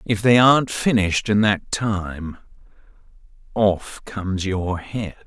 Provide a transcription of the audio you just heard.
If they aren't finished in that time, off comes your head.